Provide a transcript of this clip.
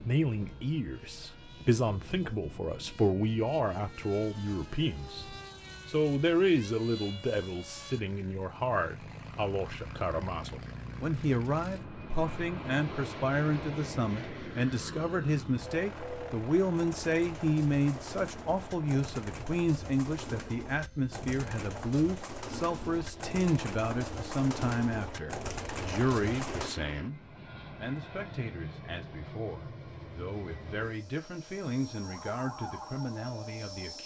nailing ears is unthinkable for us, for we are, after all, Europeans. So there is a little devil sitting in your heart, Alyosha Karamazov. When he arrived, puffing and perspiring to the summit, and discovered his mistake, the wheelmen say he made such awful use of the Queen's English that the atmosphere had a blue, sulphurous tinge about it for some time after. The jury the same, and the spectators as before, though with very different feelings in regard to the criminality of the accused.